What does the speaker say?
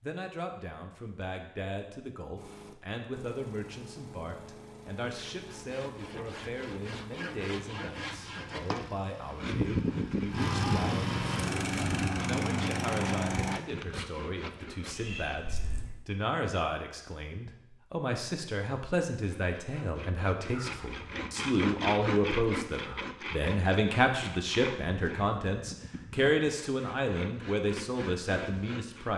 Then I dropped down from Baghdad to the Gulf, and with other merchants embarked, and our ship sailed before a fair wind many days and nights, until by our aid we reached the island. Now when Scheherazade had ended her story of the two Sinbads, Dinarzade exclaimed, "O my sister, how pleasant is thy tale, and how tasteful!" Slew all who opposed them. Then, having captured the ship and her contents, carried us to an island where they sold us at the meanest price.